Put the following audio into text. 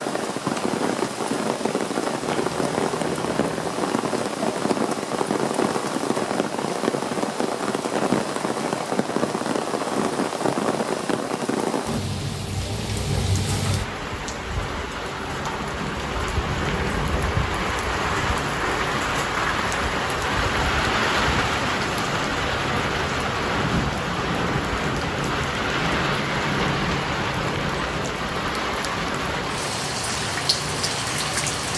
(no speech)